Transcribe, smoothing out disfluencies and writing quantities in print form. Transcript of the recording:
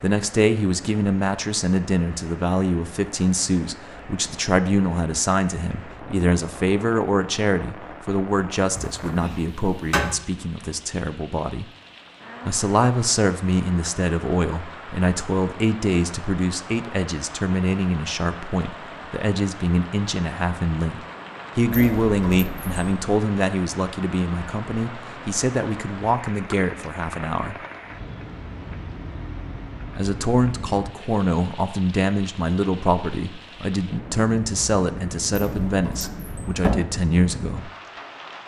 The next day he was given a mattress and a dinner to the value of 15 sous, which the tribunal had assigned to him, either as a favor or a charity, for the word justice would not be appropriate in speaking of this terrible body. My saliva served me in the stead of oil, and I toiled 8 days to produce 8 edges terminating in a sharp point, the edges being 1.5 inches in length. He agreed willingly, and having told him that he was lucky to be in my company, he said that we could walk in the garret for half an hour. As a torrent called Corno often damaged my little property, I determined to sell it and to set up in Venice, which I did 10 years ago.